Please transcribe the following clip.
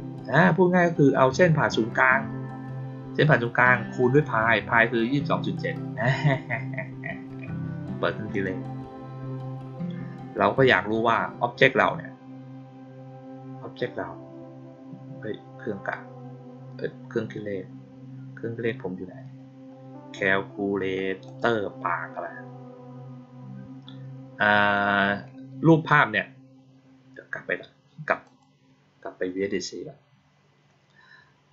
พูดง่ายก็คือเอาเส้นผ่าศูนย์กลางคูณด้วยพายคือ 22.7 เปิดทันทีเลยเราก็อยากรู้ว่า object เราเนี่ย เครื่องกลางเครื่องคิดเลขผมอยู่ไหน calculator ปากอะไรรูปภาพเนี่ยกลับไปVSDC แล้ว